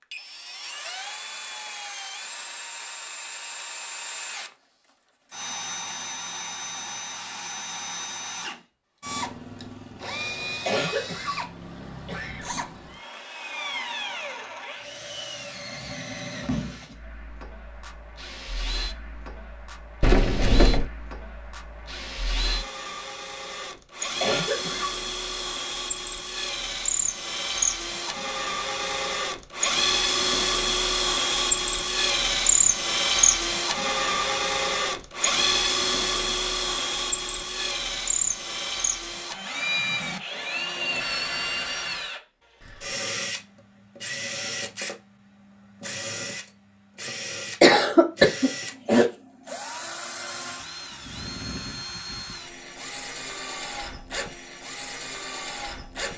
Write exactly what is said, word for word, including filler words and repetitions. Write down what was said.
(no speech)